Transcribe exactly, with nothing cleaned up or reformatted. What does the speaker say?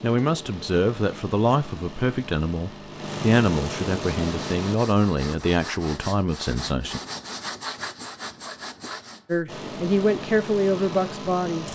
Now we must observe that for the life of a perfect animal, the animal should apprehend a thing not only at the actual time of sensation. And he went carefully over Buck's body.